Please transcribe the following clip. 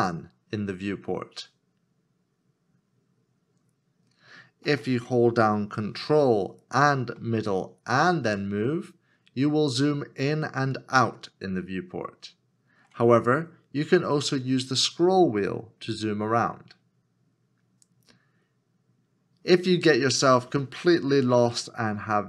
in the viewport. If you hold down Control and middle and then move, you will zoom in and out in the viewport. However, you can also use the scroll wheel to zoom around. If you get yourself completely lost and have